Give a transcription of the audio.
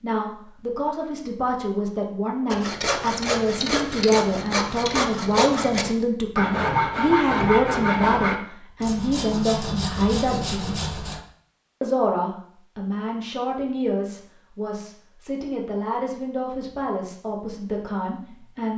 Now, the cause of his departure was that one night, as we were sitting together and talking of wives and children to come, we had words in the matter, and he went off in high dudgeon. Balthasar, a man short in years, was sitting at the lattice window of his palace opposite the Khan, and